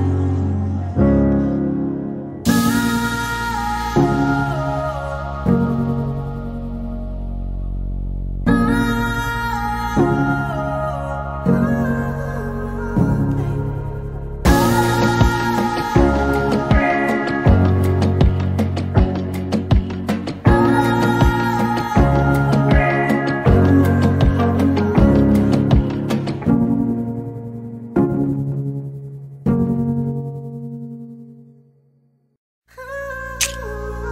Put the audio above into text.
(no speech)